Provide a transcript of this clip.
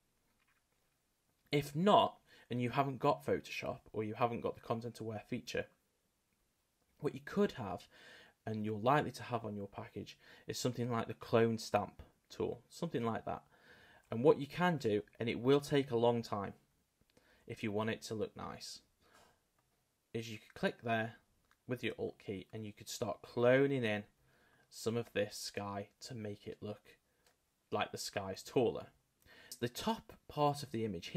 If not, and you haven't got Photoshop or you haven't got the Content Aware feature, what you could have, and you're likely to have on your package, is something like the clone stamp tool, something like that. And what you can do, and it will take a long time if you want it to look nice, is you could click there with your Alt key and you could start cloning in some of this sky to make it look like the sky's taller. The top part of the image